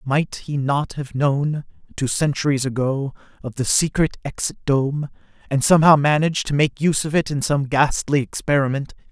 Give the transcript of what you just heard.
Might he not have known, 2 centuries ago, of the secret exit dome, and somehow managed to make use of it in some ghastly experiment?